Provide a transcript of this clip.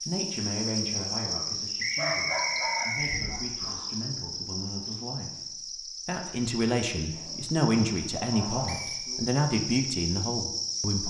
Nature may arrange her hierarchies as she chooses, and make her a creature instrumental to one another's life. That interrelation is no injury to any part, and an added beauty in the whole.